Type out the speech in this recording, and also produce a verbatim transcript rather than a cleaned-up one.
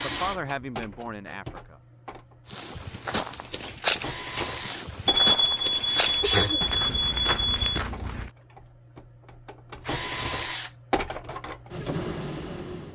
the father having been born in Africa.